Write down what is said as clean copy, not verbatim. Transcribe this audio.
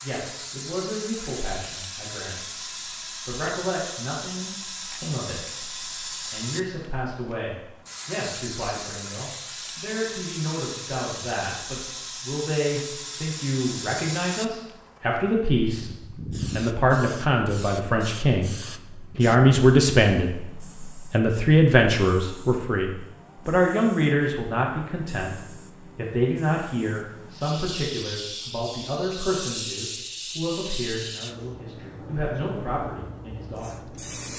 Yes, it was a youthful passion, I grant, but recollect, nothing came of it, and years have passed away. Yes, replied Granville, there can be no doubt of that, but will they, think you, recognize us? After the peace, and the pardon of Conde by the French king, the armies were disbanded, and the three adventurers were free. But our young readers will not be content if they do not hear some particulars about the other personages who have appeared in our little history. You have no property in his daughter.